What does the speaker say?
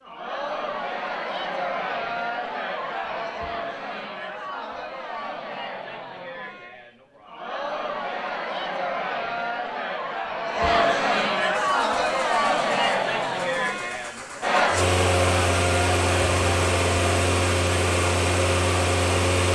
(no speech)